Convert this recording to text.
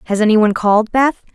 Has anyone called, Beth?